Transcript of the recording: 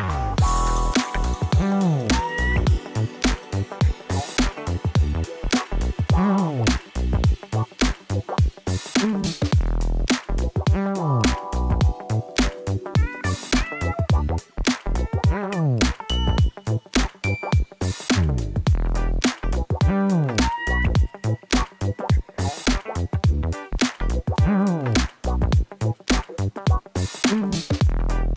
(no speech)